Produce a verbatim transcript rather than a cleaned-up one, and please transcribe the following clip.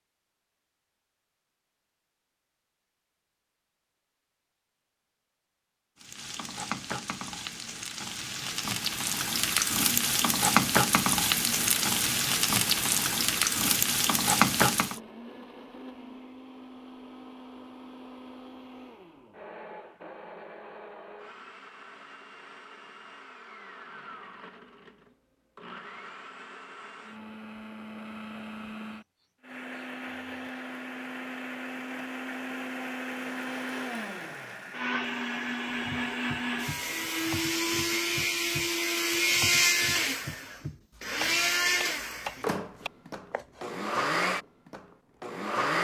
(no speech)